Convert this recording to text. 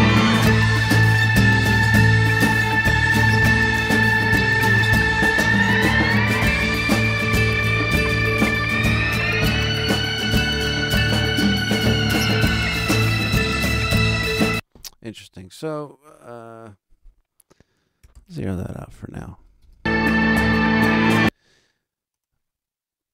Interesting. So, zero that out for now.